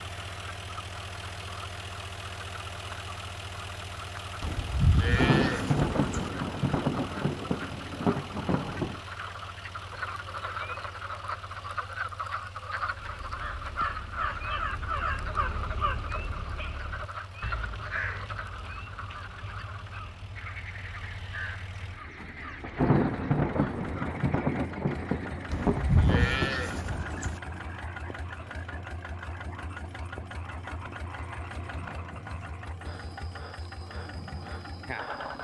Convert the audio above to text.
(no speech)